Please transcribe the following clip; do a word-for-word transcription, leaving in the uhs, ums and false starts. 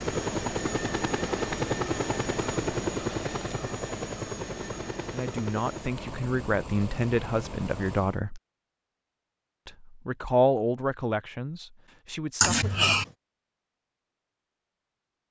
And I do not think you can regret the intended husband of your daughter. Recall old recollections, she would suffer.